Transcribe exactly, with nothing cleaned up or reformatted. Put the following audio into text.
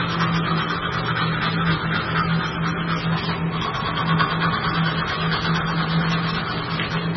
(no speech)